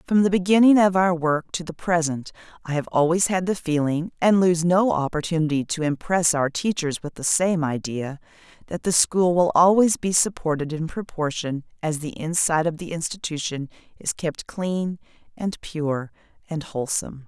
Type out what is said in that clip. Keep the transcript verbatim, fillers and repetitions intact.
From the beginning of our work to the present, I have always had the feeling, and lose no opportunity to impress our teachers with the same idea, that the school will always be supported in proportion as the inside of the institution is kept clean and pure and wholesome.